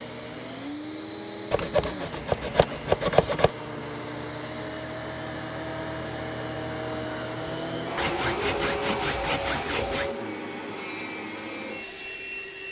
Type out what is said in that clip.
(no speech)